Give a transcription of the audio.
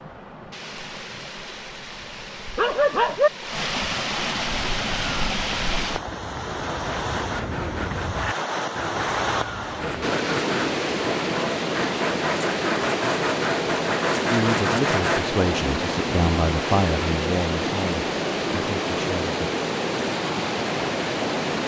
He needed little persuasion to sit down by the fire in the warm parlour and take a chair.